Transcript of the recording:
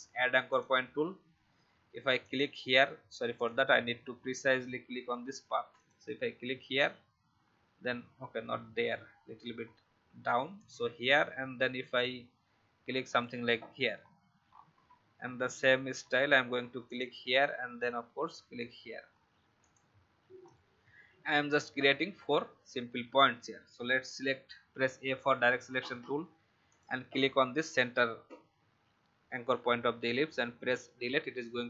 add anchor point tool. If I click here, sorry for that, I need to precisely click on this path. So if I click here, then okay, not there, little bit down, so here, and then if I click something like here, and the same style I am going to click here, and then of course click here. I am just creating 4 simple points here. So let's select, press A for direct selection tool and click on this center anchor point of the ellipse and press delete. It is going